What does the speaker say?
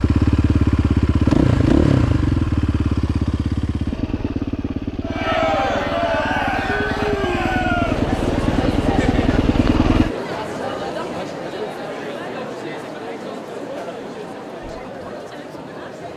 (no speech)